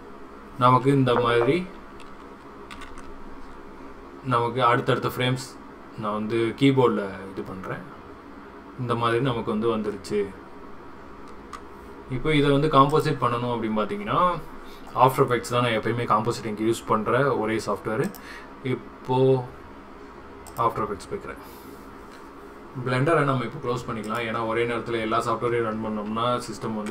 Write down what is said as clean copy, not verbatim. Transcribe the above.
நமக்கு இந்த மாதிரி நமக்கு அடுத்தடுத்த ஃப்ரேம்ஸ் நான் வந்து கீபோர்டில் இது பண்ணுறேன். இந்த மாதிரி நமக்கு வந்து வந்துருச்சு. இப்போ இதை வந்து காம்போசிட் பண்ணணும் அப்படின்னு பார்த்தீங்கன்னா ஆஃப்டர் எஃபெக்ட்ஸ் தான் நான் எப்பயுமே காம்போசிட்டிங்க்கு யூஸ் பண்ணுற ஒரே சாஃப்ட்வேரு. இப்போது ஆஃப்டர் எஃபெக்ட்ஸ் போய்க்கிறேன். பிளெண்டரை நம்ம இப்போ க்ளோஸ் பண்ணிக்கலாம். ஏன்னா ஒரே நேரத்தில் எல்லா சாஃப்ட்வேரையும் ரன் பண்ணோம்னா சிஸ்டம் வந்து